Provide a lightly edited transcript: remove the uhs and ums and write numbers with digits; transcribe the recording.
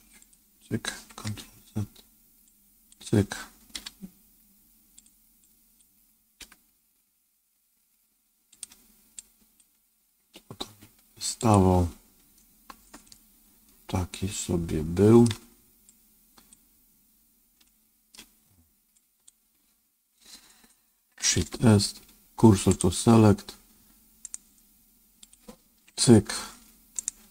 cyk, Ctrl Z, cyk. Wystawą taki sobie był. Shift S, cursor to select, cyk.